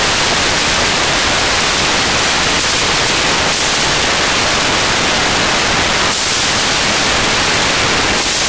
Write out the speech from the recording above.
(no speech)